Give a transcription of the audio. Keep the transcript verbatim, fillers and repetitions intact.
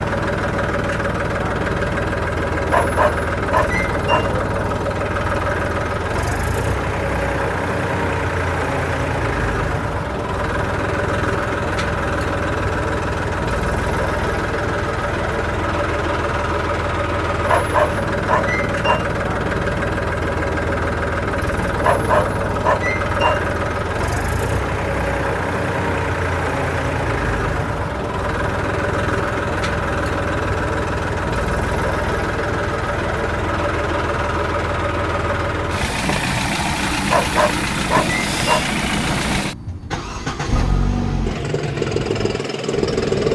(no speech)